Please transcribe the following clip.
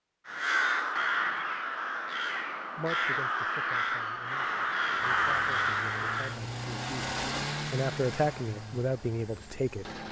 Mark begins to pick out some and after attacking it without being able to take it,